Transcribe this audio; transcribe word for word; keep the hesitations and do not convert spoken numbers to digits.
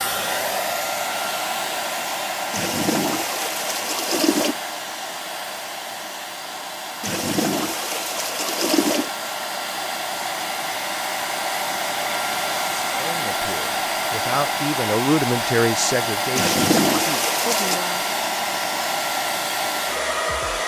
Without even a rudimentary segregation.